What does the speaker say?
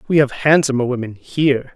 We have handsomer women here.